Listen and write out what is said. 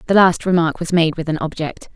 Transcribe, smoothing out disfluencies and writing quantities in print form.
The last remark was made with an object.